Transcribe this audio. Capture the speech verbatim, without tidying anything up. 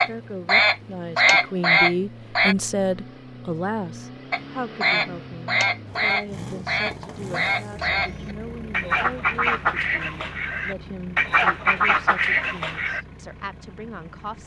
Draco recognized the queen bee and said, "Alas, how could you help me? For I have been set to do a task which no one in the whole world could do. Let him do ever such a thing." Are apt to bring on coughs